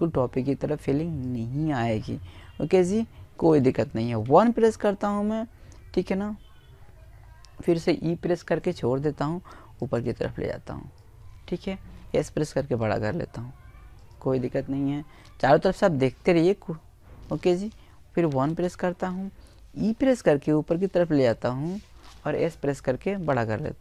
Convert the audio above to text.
तो टॉपिक की तरफ फीलिंग नहीं आएगी। ओके जी, कोई दिक्कत नहीं है। 1 प्रेस करता हूँ मैं, ठीक है ना, फिर से ई प्रेस करके छोड़ देता हूँ, ऊपर की तरफ ले जाता हूँ, ठीक है। एस प्रेस करके बड़ा कर लेता हूँ, कोई दिक्कत नहीं है। चारों तरफ से आप देखते रहिए। ओके जी, फिर 1 प्रेस करता हूँ, ई प्रेस करके ऊपर की तरफ ले जाता हूँ और एस प्रेस करके बड़ा कर लेता हूँ।